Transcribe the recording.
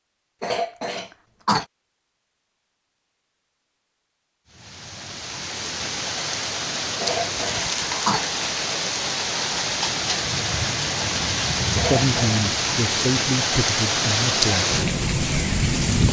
7 times was safely ticketed on the flight.